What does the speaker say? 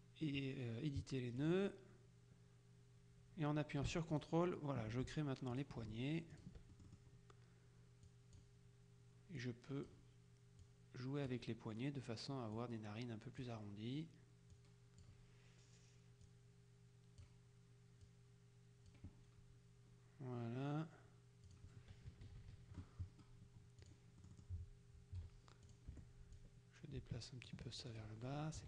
et éditer les nœuds. Et en appuyant sur CTRL, voilà, je crée maintenant les poignées. Et je peux jouer avec les poignées de façon à avoir des narines un peu plus arrondies. Voilà. Je déplace un petit peu ça vers le bas, c'est